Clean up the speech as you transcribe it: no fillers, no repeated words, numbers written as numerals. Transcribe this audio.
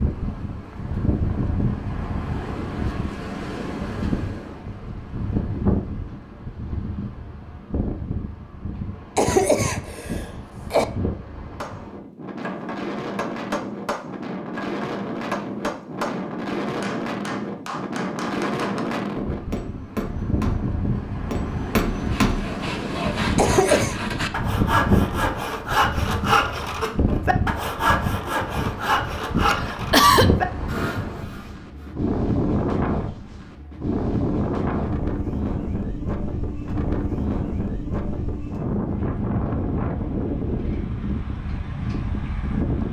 (no speech)